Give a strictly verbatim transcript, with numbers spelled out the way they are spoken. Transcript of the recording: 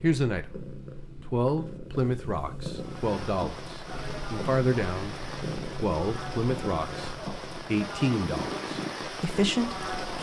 Here's an item. twelve Plymouth Rocks, twelve dollars. And farther down, twelve Plymouth Rocks, eighteen dollars. Efficient,